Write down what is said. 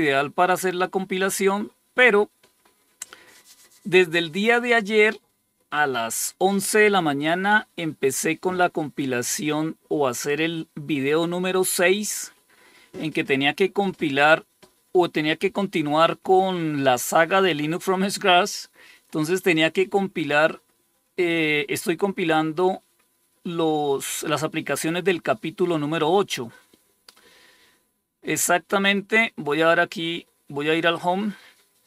ideal para hacer la compilación, pero desde el día de ayer a las 11 de la mañana empecé con la compilación o hacer el video número 6, en que tenía que compilar o tenía que continuar con la saga de Linux from Scratch. Entonces tenía que compilar, estoy compilando las aplicaciones del capítulo número 8. Exactamente, voy a ir al home